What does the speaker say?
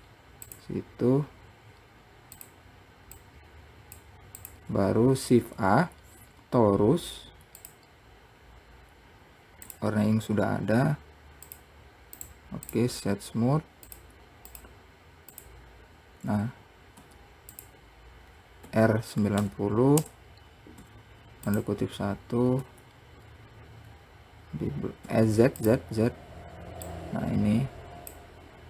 Situ. Baru Shift A, torus. Warna yang sudah ada. Oke, set smooth. Nah, R90 tanda kutip 1 Z. Nah, ini